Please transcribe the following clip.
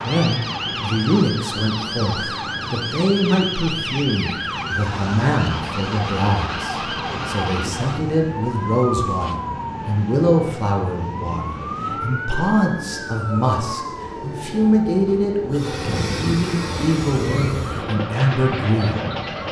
Then the eunuchs went forth, that they might perfume the hammam for the brides. So they scented it with rose water, and willow flower water, and pods of musk, and fumigated it with eaglewood and ambergris.